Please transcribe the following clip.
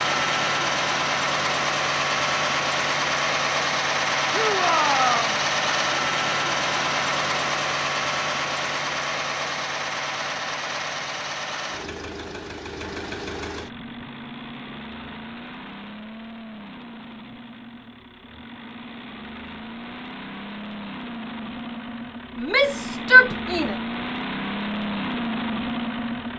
Mr. Peanut.